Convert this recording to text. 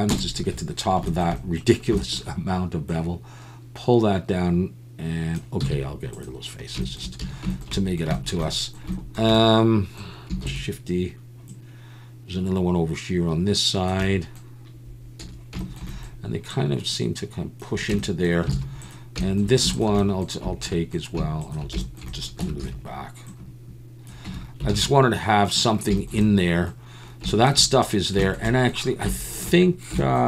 just to get to the top of that ridiculous amount of bevel. Pull that down, and okay, I'll get rid of those faces just to make it up to us. Shifty. There's another one over here on this side, and they kind of seem to kind of push into there. And this one I'll take as well, and I'll just move it back. I just wanted to have something in there, so that stuff is there. And actually, I think